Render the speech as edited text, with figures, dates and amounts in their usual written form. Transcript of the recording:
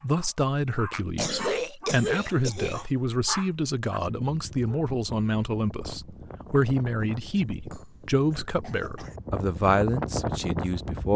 Thus died Hercules, and after his death he was received as a god amongst the immortals on Mount Olympus, where he married Hebe, Jove's cupbearer. Of the violence which he had used before